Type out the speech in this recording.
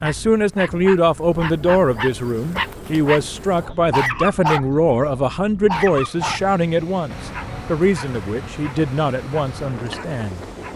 As soon as Nekhlyudov opened the door of this room, he was struck by the deafening roar of 100 voices shouting at once, the reason of which he did not at once understand.